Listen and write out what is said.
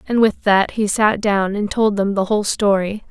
And with that he sat down and told them the whole story.